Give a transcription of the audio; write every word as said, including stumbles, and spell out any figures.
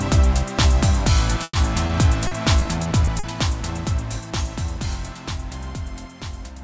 (no speech)